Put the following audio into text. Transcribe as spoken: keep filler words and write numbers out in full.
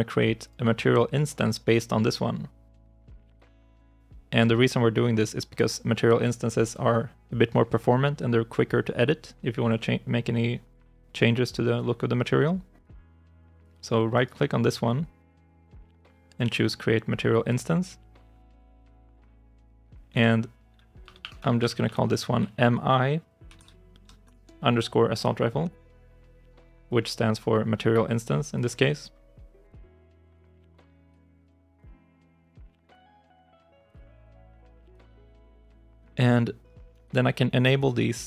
create a material instance based on this one. And the reason we're doing this is because material instances are a bit more performant and they're quicker to edit if you want to make any changes to the look of the material. So right click on this one and choose create material instance. And I'm just going to call this one M I underscore assault rifle, which stands for material instance in this case. And then I can enable these